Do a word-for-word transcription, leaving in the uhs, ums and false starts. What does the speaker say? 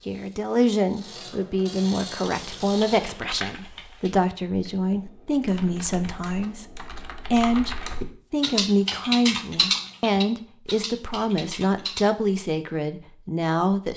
Your delusion would be the more correct form of expression, the doctor rejoined. Think of me sometimes, and think of me kindly. And is the promise not doubly sacred now that